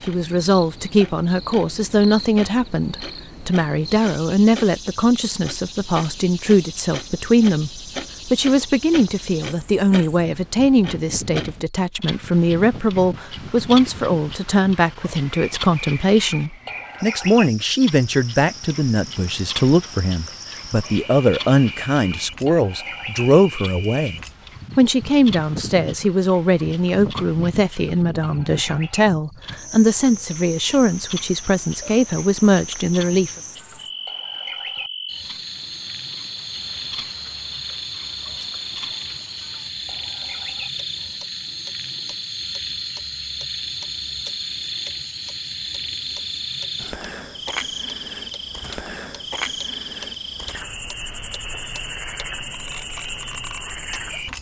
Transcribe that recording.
She was resolved to keep on her course as though nothing had happened, to marry Darrow and never let the consciousness of the past intrude itself between them. But she was beginning to feel that the only way of attaining to this state of detachment from the irreparable was once for all to turn back with him to its contemplation. Next morning she ventured back to the nut bushes to look for him, but the other unkind squirrels drove her away. When she came downstairs, he was already in the oak room with Effie and Madame de Chantelle, and the sense of reassurance which his presence gave her was merged in the relief of